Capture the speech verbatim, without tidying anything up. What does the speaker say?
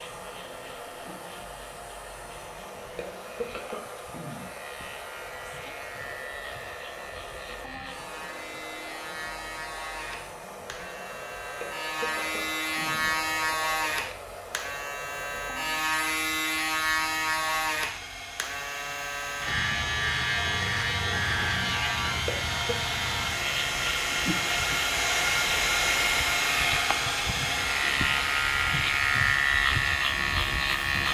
(no speech)